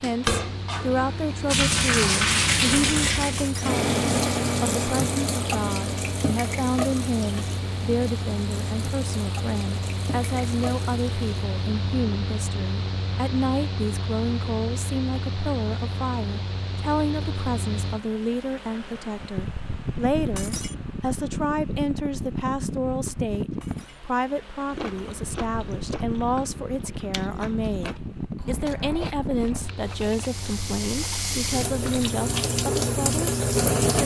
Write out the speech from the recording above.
Hence, throughout their troubled career, believers have been conscious of the presence of God and have found in Him their defender and personal friend, as has no other people in human history. At night, these glowing coals seem like a pillar of fire, telling of the presence of their leader and protector. Later, as the tribe enters the pastoral state, private property is established and laws for its care are made. Is there any evidence that Joseph complained because of the injustice of his brothers?